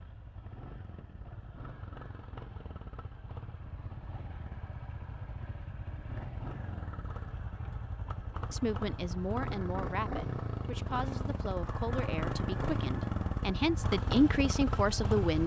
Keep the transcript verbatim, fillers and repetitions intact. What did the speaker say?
This movement is more and more rapid, which causes the flow of colder air to be quickened, and hence the increasing force of the wind